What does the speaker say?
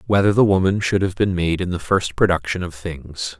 whether the woman should have been made in the first production of things.